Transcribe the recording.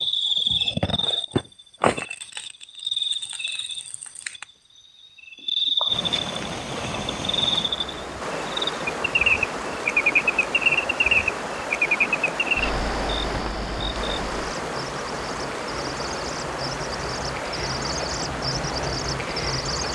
(no speech)